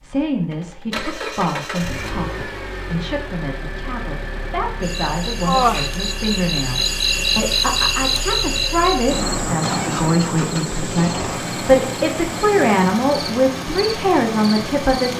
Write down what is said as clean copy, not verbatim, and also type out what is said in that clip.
Saying this, he took the ball from his pocket and shook from it a tablet about the size of one of Edna's fingernails. I can't describe it, asked the boy, greatly perplexed, but it's a queer animal with 3 hairs on the tip of its